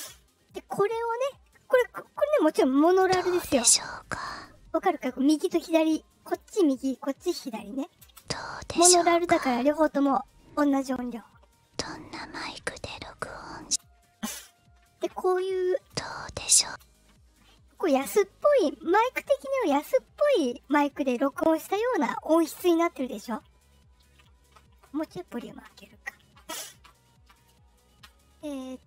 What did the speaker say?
で、これをね、これね、もちろんモノラルですよ。でしょうか。わかるか？右と左。こっち右、こっち左ね。どうでしょうか。モノラルだから両方とも同じ音量。どんなマイクで録音しで、こういう。どうでしょう。これ安っぽい、マイク的には安っぽいマイクで録音したような音質になってるでしょ。もうちょいボリューム開けるか。